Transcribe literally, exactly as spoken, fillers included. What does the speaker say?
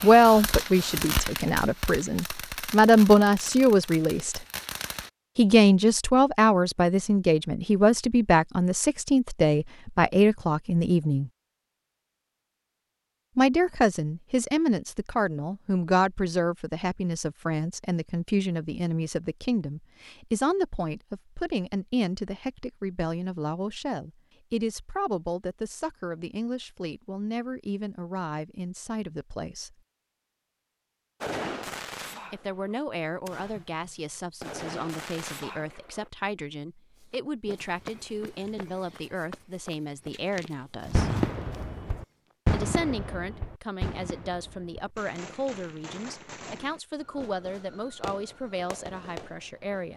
Well, but we should be taken out of prison. Madame Bonacieux was released. He gained just twelve hours by this engagement. He was to be back on the sixteenth day by eight o'clock in the evening. My dear cousin, His Eminence the Cardinal, whom God preserve for the happiness of France and the confusion of the enemies of the kingdom, is on the point of putting an end to the hectic rebellion of La Rochelle. It is probable that the succor of the English fleet will never even arrive in sight of the place. If there were no air or other gaseous substances on the face of the earth except hydrogen, it would be attracted to and envelop the earth the same as the air now does. The descending current, coming as it does from the upper and colder regions, accounts for the cool weather that most always prevails at a high-pressure area.